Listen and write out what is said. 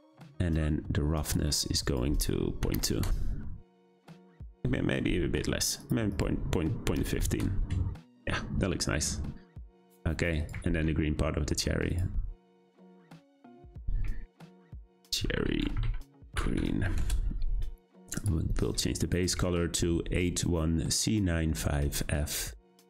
And then the roughness is going to 0.2. Maybe a bit less, maybe 0.15. Yeah, that looks nice. Okay, and then the green part of the cherry. Cherry green. We'll change the base color to 81C95F.